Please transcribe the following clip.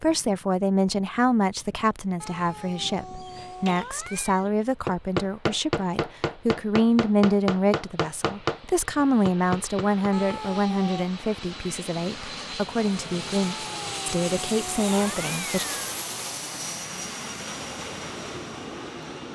First, therefore, they mention how much the captain is to have for his ship. Next, the salary of the carpenter or shipwright, who careened, mended, and rigged the vessel. This commonly amounts to 100 or 150 pieces of eight, according to the agreement. Steer the Cape St. Anthony, which